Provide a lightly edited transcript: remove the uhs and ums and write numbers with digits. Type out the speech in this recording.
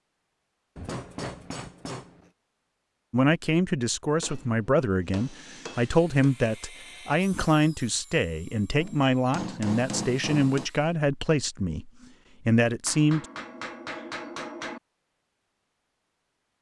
When I came to discourse with my brother again, I told him that I inclined to stay and take my lot in that station in which God had placed me, and that it seemed